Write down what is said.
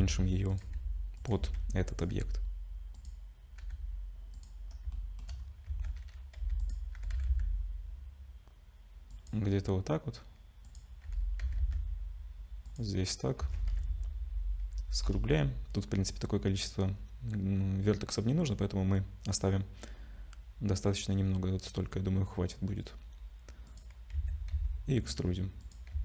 уменьшим ее под этот объект. Где-то вот так вот. Здесь так. Скругляем. Тут, в принципе, такое количество вертексов не нужно, поэтому мы оставим достаточно немного. Вот столько, я думаю, хватит будет. И экструдим.